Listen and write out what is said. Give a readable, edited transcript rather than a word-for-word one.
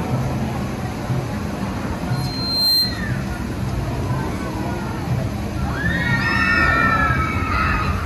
(no speech)